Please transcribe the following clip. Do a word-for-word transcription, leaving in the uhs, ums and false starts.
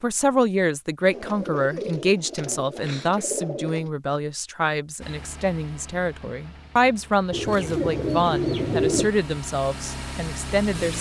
For several years, the great conqueror engaged himself in thus subduing rebellious tribes and extending his territory. Tribes around the shores of Lake Van had asserted themselves and extended their